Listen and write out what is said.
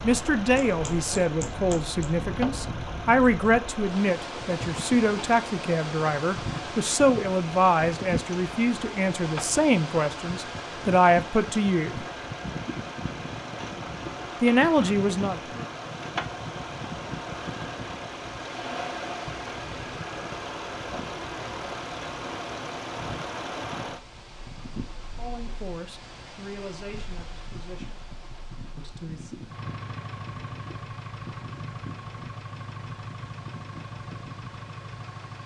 "Mr. Dale," he said with cold significance, "I regret to admit that your pseudo-taxicab driver was so ill-advised as to refuse to answer the same questions that I have put to you." The analogy was not... calling force the realization of his position was to receive.